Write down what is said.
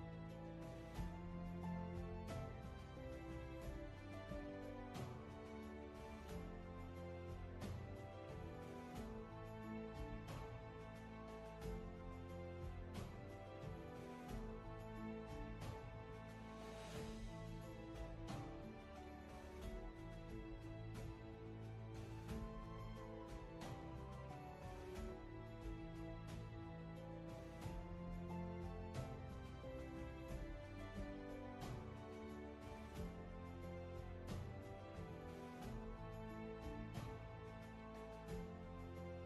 (no speech)